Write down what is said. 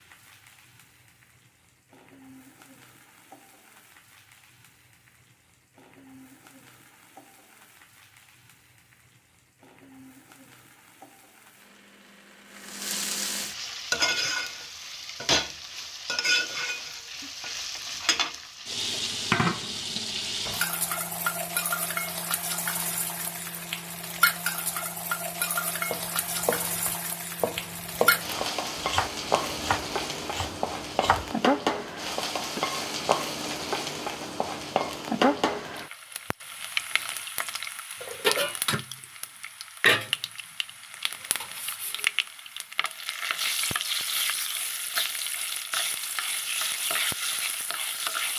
(no speech)